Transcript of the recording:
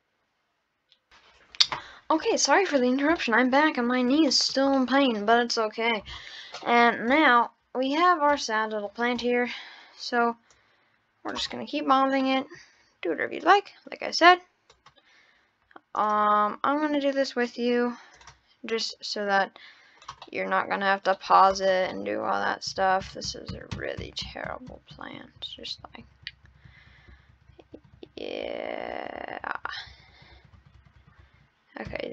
Okay, sorry for the interruption. I'm back and my knee is still in pain, but it's okay. And now we have our sad little plant here. So we're just gonna keep modeling it. Do whatever you'd like I said. I'm gonna do this with you just so that you're not gonna have to pause it and do all that stuff. This is a really terrible plant. Just like, yeah. Okay,